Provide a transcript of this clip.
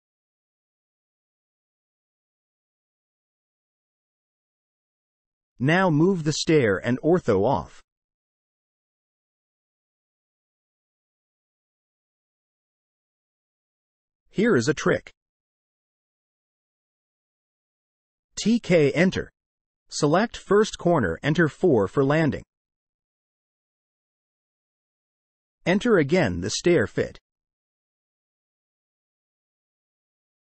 Now move the stair and ortho off. Here is a trick. TK enter. Select first corner, enter 4 for landing. Enter again the stair fit.